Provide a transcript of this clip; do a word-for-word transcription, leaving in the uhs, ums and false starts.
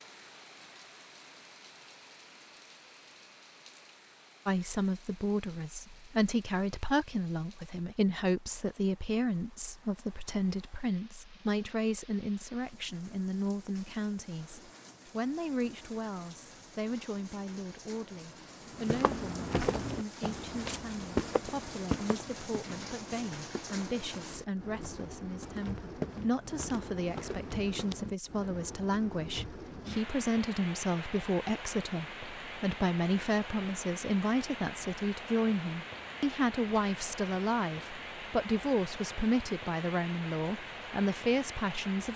by some of the borderers, and he carried Perkin along with him in hopes that the appearance of the pretended prince might raise an insurrection in the northern counties. When they reached Wells, they were joined by Lord Audley, a nobleman of an ancient family, popular in his deportment but vain, ambitious, and restless in his temper. Not to suffer the expectations of his followers to languish, he presented himself before Exeter, and by many fair promises invited that city to join him. He had a wife still alive, but divorce was permitted by the Roman law, and the fierce passions of